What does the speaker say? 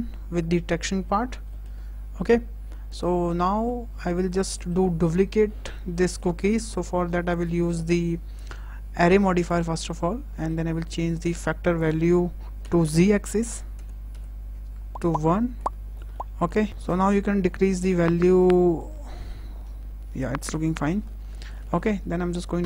with the texturing part. Okay, so now I will just do duplicate this cookies. So for that I will use the array modifier first of all, and then I will change the factor value to z-axis to 1. Okay, so now you can decrease the value. Yeah, it's looking fine. Okay, then I'm just going